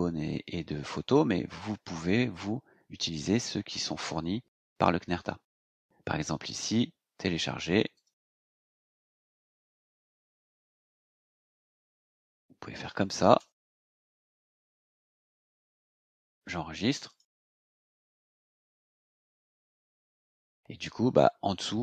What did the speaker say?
et de photos, mais vous pouvez, vous, utiliser ceux qui sont fournis par le CNERTA. Par exemple ici, télécharger. Vous pouvez faire comme ça. J'enregistre. Et du coup, en dessous,